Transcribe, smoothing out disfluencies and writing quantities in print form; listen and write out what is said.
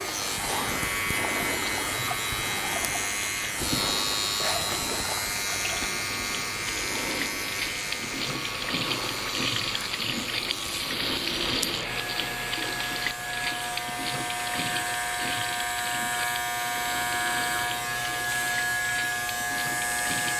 (no speech)